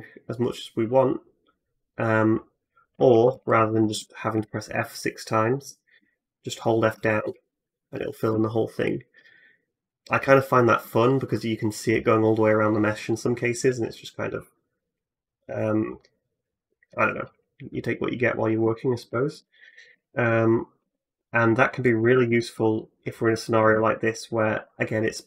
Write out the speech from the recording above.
as much as we want, or rather than just having to press F 6 times, just hold F down and it'll fill in the whole thing. I kind of find that fun because you can see it going all the way around the mesh in some cases, and it's just kind of, I don't know, you take what you get while you're working, I suppose. And that can be really useful if we're in a scenario like this where, again, it's